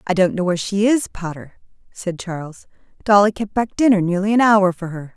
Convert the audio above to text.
"I don't know where she is, pater," said Charles. "Dolly kept back dinner nearly an hour for her."